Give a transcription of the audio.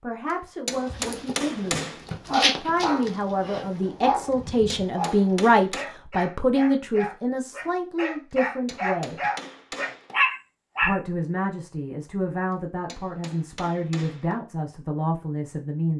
Perhaps it was what he did move. He deprived me, however, of the exultation of being right by putting the truth in a slightly different way. Part to His Majesty is to avow that part has inspired you with doubts as to the lawfulness of the means